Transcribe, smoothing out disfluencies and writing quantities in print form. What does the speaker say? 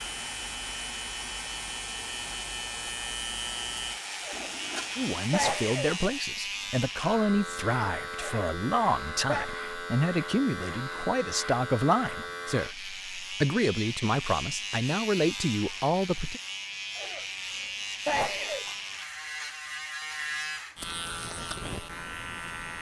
Ones filled their places, and the colony thrived for a long time and had accumulated quite a stock of lime. Sir, agreeably to my promise, I now relate to you all the particulars.